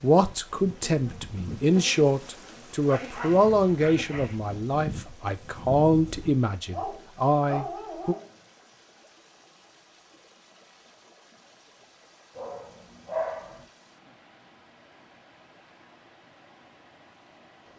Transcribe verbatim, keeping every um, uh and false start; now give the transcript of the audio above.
What could tempt me? In short, to a prolongation of my life I can't imagine. I, who